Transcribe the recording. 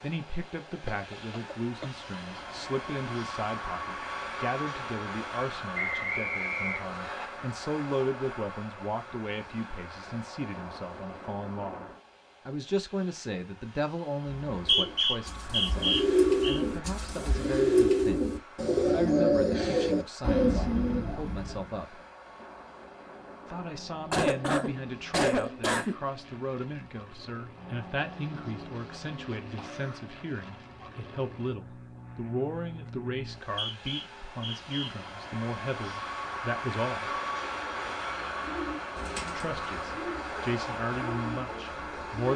Then he picked up the packet with its loosened strings, slipped it into his side pocket, gathered together the arsenal which had decorated Montano, and so loaded with weapons walked away a few paces and seated himself on a fallen log. I was just going to say that the devil only knows what choice depends on it, and that perhaps that was a very good thing. But I remembered the teaching of science, and pulled myself up. Thought I saw a man move behind a tree out there across the road a minute ago, sir. And if that increased or accentuated his sense of hearing, it helped little. The roaring of the race car beat upon his eardrums the more heavily. That was all. Trust Jason. Jason already knew much.